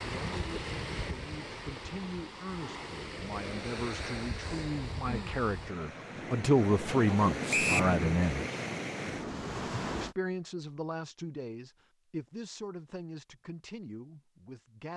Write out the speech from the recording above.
Continue earnestly my endeavors to retrieve my character until the 3 months are at an end. Experiences of the last 2 days, if this sort of thing is to continue with